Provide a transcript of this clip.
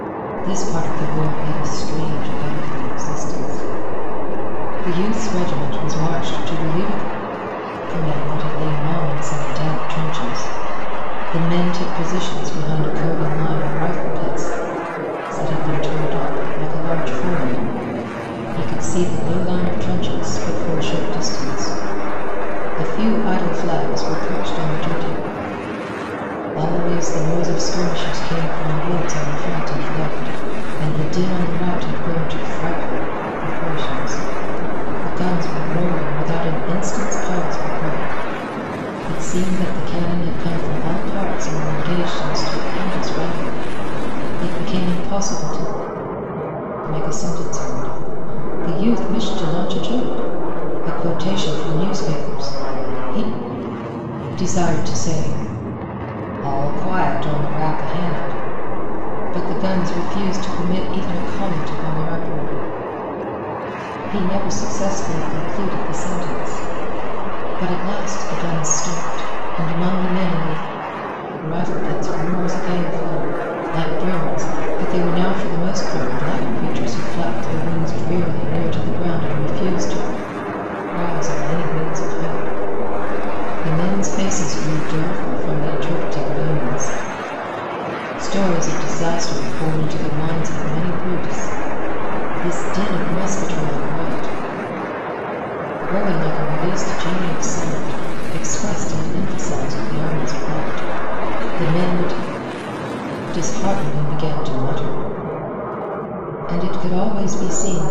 This part of the war had a strange, eventful existence. The youth's regiment was marched to relieve it. The men that had lain long in some damp trenches. The men took positions behind a curving line of rifle pits that had been turned up like a large furrow. He could see the low line of trenches but for a short distance. A few idle flags were perched on the duty. Always the noise of skirmishes came from the woods on the front and the left, and the din on the right had grown to frightful proportions. The guns were roaring without an instant's pause or break. It seemed that the cannon had come from all parts and were engaged in a stupendous battle. It became impossible to make a sentence of it. The youth wished to launch a joke, a quotation from newspapers. He desired to say, "All quiet on the Rappahannock," but the guns refused to permit even a comment upon their uproar. He never successfully concluded the sentence, but at last the guns stopped, and among the men in the rifle pits rumors again flew, like birds, but they were now for the most part black creatures who flapped their wings drearily near to the ground and refused to rise on any wings of hope. The men's faces grew doleful from the interpreting omens. Stories of disaster were poured into the minds of many Brutus. This din of musketry on the right, growing like a released genie of sound, expressed and emphasized the army's plight. The men were disheartened and began to mutter. And it could always be seen